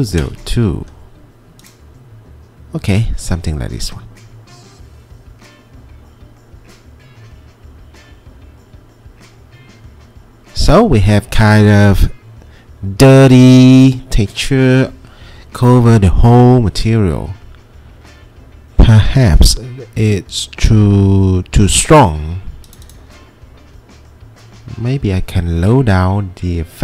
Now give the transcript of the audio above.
02. Okay, something like this one. So we have kind of dirty texture cover the whole material. Perhaps it's too strong. Maybe I can lower down the effect.